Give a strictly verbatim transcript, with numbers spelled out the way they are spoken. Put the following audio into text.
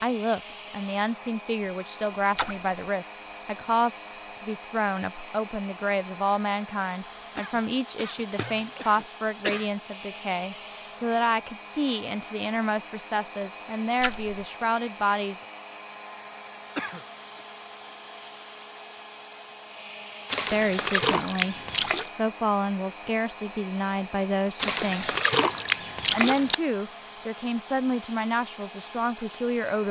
I looked, and the unseen figure which still grasped me by the wrist had caused to be thrown open the graves of all mankind, and from each issued the faint phosphoric radiance of decay, so that I could see into the innermost recesses, and there view the shrouded bodies very frequently. So fallen will scarcely be denied by those who think. And then, too, there came suddenly to my nostrils the strong, peculiar odor